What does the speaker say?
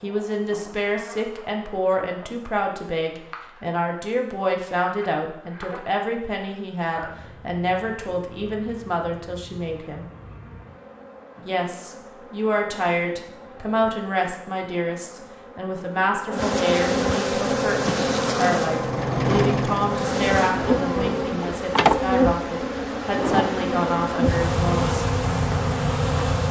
He was in despair, sick and poor and too proud to beg, and our dear boy found it out, and took every penny he had, and never told even his mother till she made him. Yes, you are tired. Come out and rest, my dearest." And with a masterful air he made for a curtain in the starlight, leaving Tom to stare after him, winking as if a sky rocket had suddenly gone off under his nose.